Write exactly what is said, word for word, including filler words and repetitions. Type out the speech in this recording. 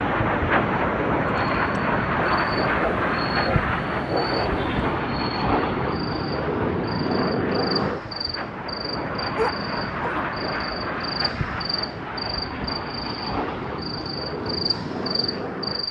(no speech)